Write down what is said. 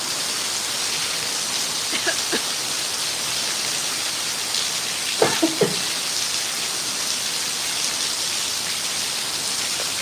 (no speech)